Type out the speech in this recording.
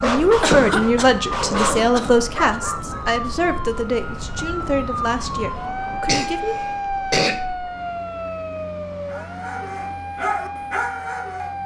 When you referred in your ledger to the sale of those casts, I observed that the date was June 3rd of last year. Could you give me?